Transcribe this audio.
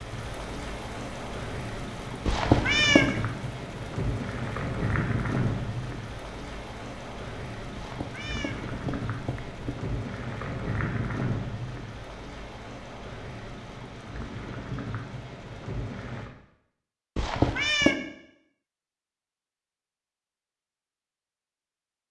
(no speech)